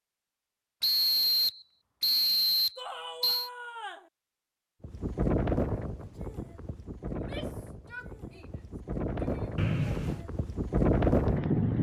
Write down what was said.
(no speech)